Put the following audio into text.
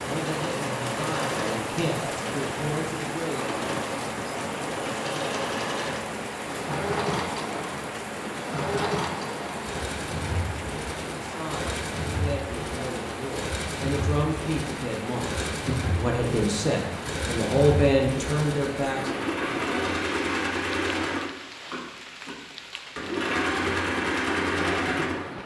And the drum beat again marked what had been said, and the whole band turned their backs.